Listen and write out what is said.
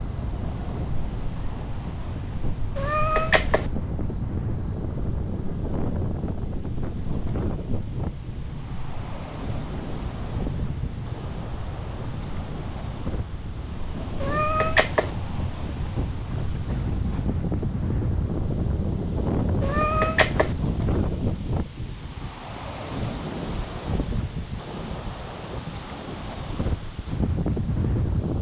(no speech)